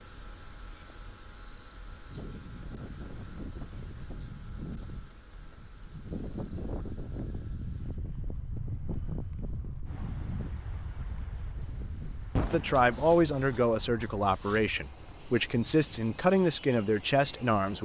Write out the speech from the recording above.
The tribe always undergo a surgical operation, which consists in cutting the skin of their chest and arms